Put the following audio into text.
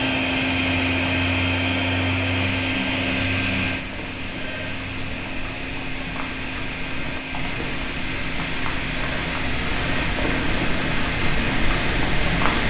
(no speech)